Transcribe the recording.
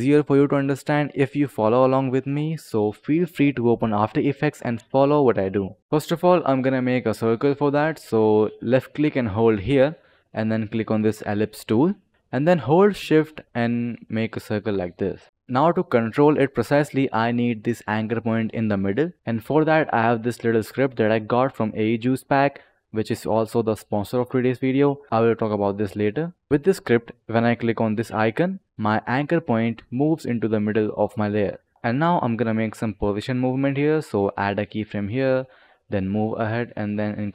easier for you to understand if you follow along with me, so feel free to open After Effects and follow what I do. First of all, I'm gonna make a circle for that, so left click and hold here and then click on this ellipse tool and then hold shift and make a circle like this. Now to control it precisely, I need this anchor point in the middle, and for that I have this little script that I got from AEJuicePack, which is also the sponsor of today's video. I will talk about this later. With this script, when I click on this icon, my anchor point moves into the middle of my layer. And now I'm gonna make some position movement here, so add a keyframe here, then move ahead and then